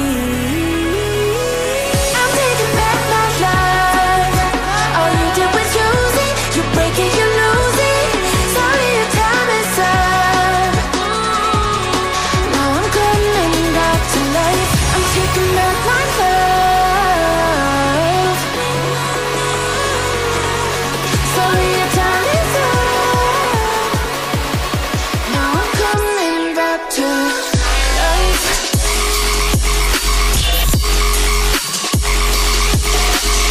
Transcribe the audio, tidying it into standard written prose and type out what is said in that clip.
(no speech)